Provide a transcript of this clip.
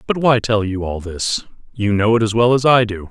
But why tell you all this? You know it as well as I do.